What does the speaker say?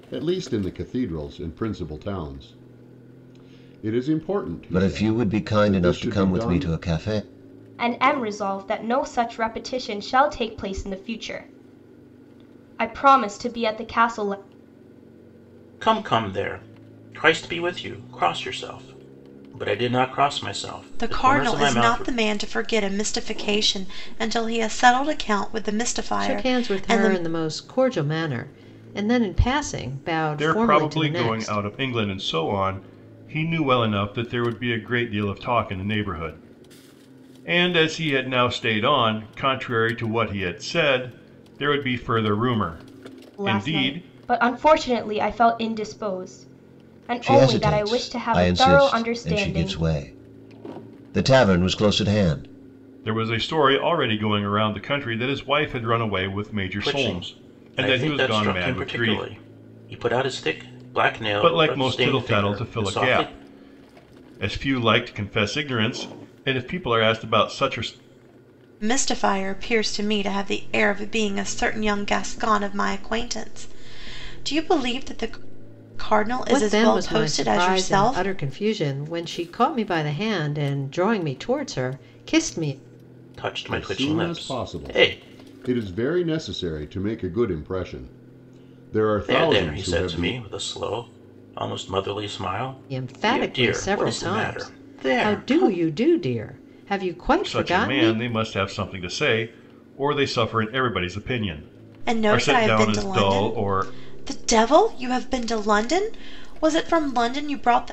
at least in the cathedrals in principal towns. It is important, but if you would be kind enough to come with me to a cafe. And am resolved that no such repetition shall take place in the future. I promise to be at the castle. Come there. Christ be with you. Cross yourself. But I did not cross myself. The cardinal is not the man to forget a mystification until he has settled account with the mystifier. Shook hands with her in the most cordial manner, and then in passing bowed formally to the next. They're probably going out of England and so on. He knew well enough that there would be a great deal of talk in the neighborhood. And as he had now stayed on, contrary to what he had said, there would be further rumor. Indeed. But unfortunately I felt indisposed, and only that I wished to have a thorough understanding. And she gives way. The tavern was close at hand. There was a story already going around the country that his wife had run away with Major Solmes, and that he was gone mad with grief. He put out his thick black nail, but like most tittle-tattle to fill a gap. As few like to confess ignorance, and if people are asked about such or Mystifier appears to me to have the air of being a certain young Gascon of my acquaintance. Do you believe that the cardinal is as well posted as yourself? Utter confusion when she caught me by the hand and, drawing me towards her, kissed me. Touched my twitching lips. As soon as possible. Hey. It is very necessary to make a good impression. There are thousands he said to me with a slow, almost motherly smile. Emphatically several times. How do you do, dear? Have you quite forgotten me? Such a man, they must have something to say, or they suffer in everybody's opinion. And note that I have been to London. The devil? You have been to London? Was it from London you brought the